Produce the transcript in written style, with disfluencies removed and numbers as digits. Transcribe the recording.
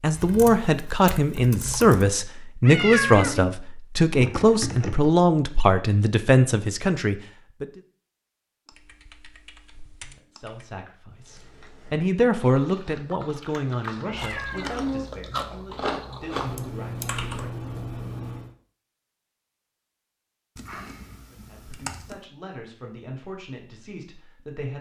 As the war had caught him in the service, Nicholas Rostov took a close and prolonged part in the defense of his country, but did self-sacrifice. And he therefore looked at what was going on in Russia without despair. Such letters from the unfortunate deceased that they had